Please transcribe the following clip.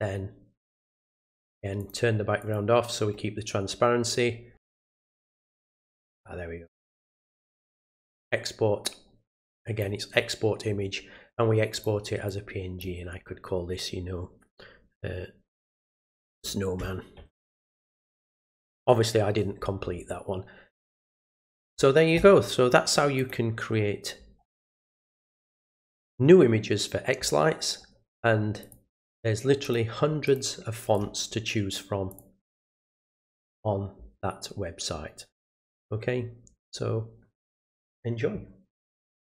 then again turn the background off so we keep the transparency. There we go. Export. Again, it's export image, and we export it as a PNG, and I could call this, you know, snowman. Obviously I didn't complete that one. So there you go. So that's how you can create new images for Xlights, and there's literally hundreds of fonts to choose from on that website. Okay, so enjoy.